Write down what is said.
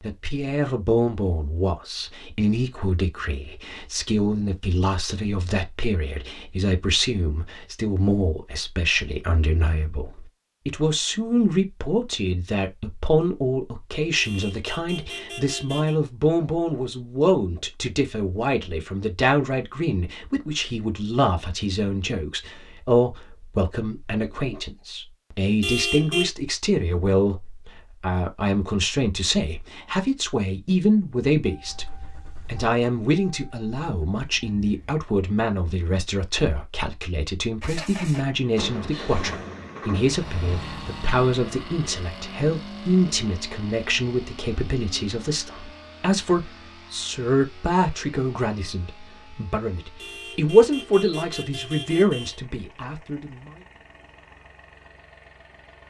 that Pierre Bourbon was, in equal degree, skilled in the philosophy of that period is, I presume, still more especially undeniable. It was soon reported that upon all occasions of the kind, the smile of Bourbon was wont to differ widely from the downright grin with which he would laugh at his own jokes, or welcome an acquaintance. A distinguished exterior will, I am constrained to say, have its way even with a beast, and I am willing to allow much in the outward manner of the restaurateur calculated to impress the imagination of the quadroon. In his opinion, the powers of the intellect held intimate connection with the capabilities of the stomach. As for Sir Patrick O'Grandison, Baronet, it wasn't for the likes of his reverence to be after the